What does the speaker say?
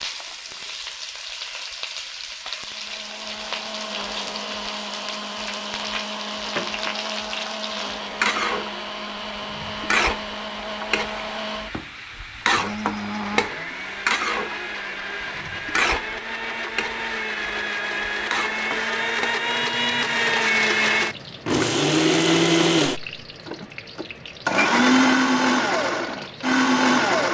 (no speech)